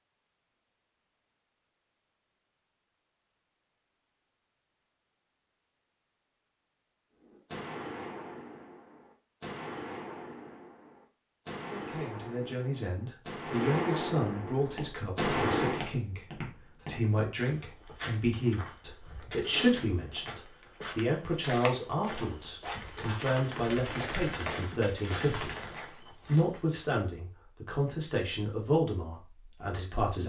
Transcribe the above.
When they came to their journey's end, the youngest son brought his cup to the sick king, that he might drink and be healed. It should be mentioned, the Emperor Charles afterwards confirmed my letters patent in 1350, notwithstanding the contestation of Voldemar and his partisans.